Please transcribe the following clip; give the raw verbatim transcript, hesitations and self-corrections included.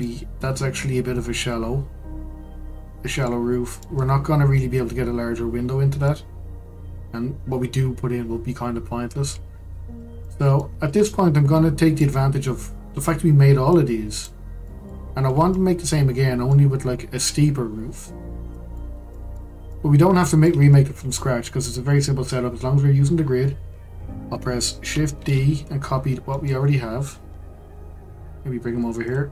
That's actually a bit of a shallow, a shallow roof. We're not going to really be able to get a larger window into that. And what we do put in will be kind of pointless. So at this point, I'm going to take the advantage of the fact we made all of these. And I want to make the same again, only with like a steeper roof. But we don't have to make remake it from scratch because it's a very simple setup. As long as we're using the grid, I'll press Shift D and copy what we already have. Maybe bring them over here.